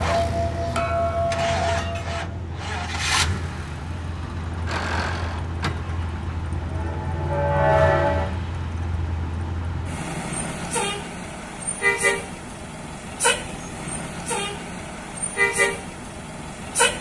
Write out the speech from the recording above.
(no speech)